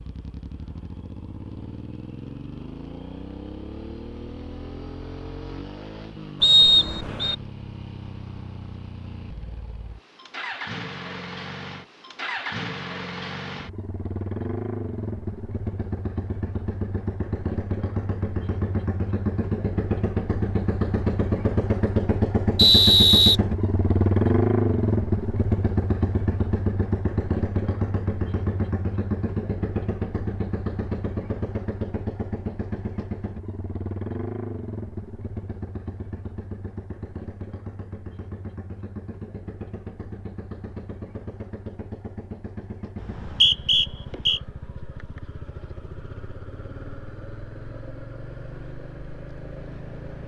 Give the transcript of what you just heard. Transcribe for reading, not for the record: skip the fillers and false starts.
(no speech)